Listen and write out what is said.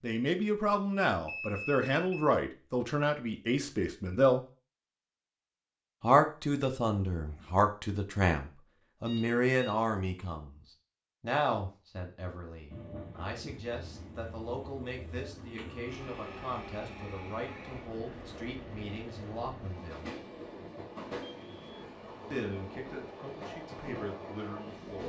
They may be a problem now, but if they're handled right, they'll turn out to be ace spacemen. Hark to the thunder, hark to the tramp, a myriad army comes. Now, said Everly, I suggest that the local make this the occasion of a contest for the right to hold street meetings in Lockmanville. In and kicked at a couple sheets of paper that littered the floor.